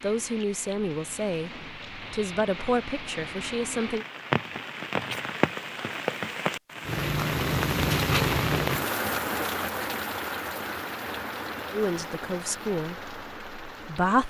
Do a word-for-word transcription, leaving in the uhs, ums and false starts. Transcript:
Those who knew Sammy will say, "'Tis but a poor picture, for she is something..." Ruined the Cove School. Bath